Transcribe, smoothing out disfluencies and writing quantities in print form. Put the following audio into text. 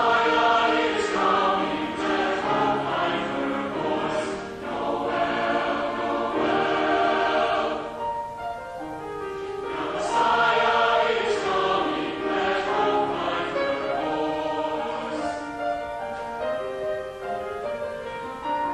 (no speech)